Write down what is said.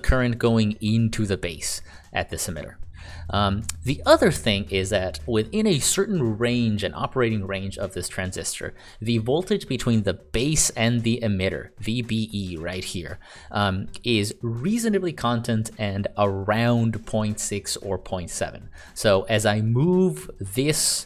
current going into the base at this emitter. The other thing is that within a certain range, an operating range of this transistor, the voltage between the base and the emitter, VBE right here, is reasonably constant and around 0.6 or 0.7. So as I move this